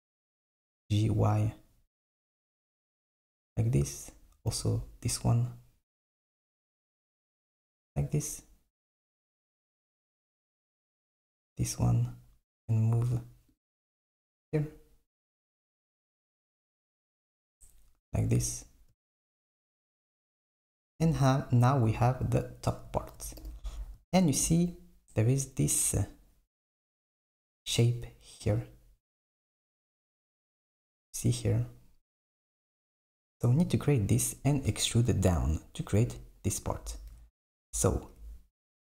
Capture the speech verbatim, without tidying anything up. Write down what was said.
G Y like this, also this one like this, this one, and move here like this. And have, now we have the top part, and you see there is this uh, shape here, see here. So we need to create this and extrude it down to create this part. So